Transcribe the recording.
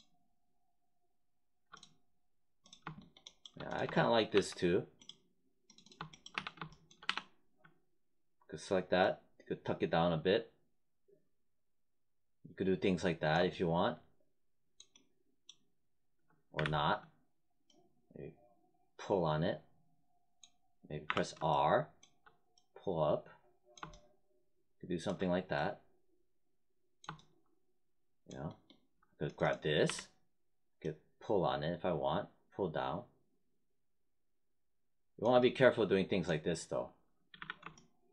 Yeah, I kind of like this too. Just like that. You could tuck it down a bit. You could do things like that if you want. Or not. Maybe pull on it. Maybe press R. Pull up. You could do something like that. You know, I could grab this. I could pull on it if I want. Pull down. You want to be careful doing things like this though.